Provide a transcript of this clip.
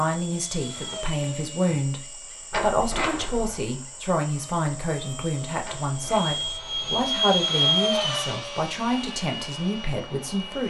grinding his teeth at the pain of his wound, but Osterbridge Hawsey, throwing his fine coat and plumed hat to one side, light-heartedly amused himself by trying to tempt his new pet with some fruit.